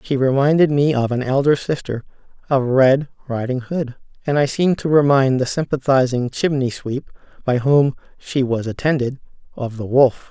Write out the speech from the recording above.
He reminded me of an elder sister, of Red Riding Hood, and I seemed to remind the sympathizing chimney sweep by whom she was attended of the wolf.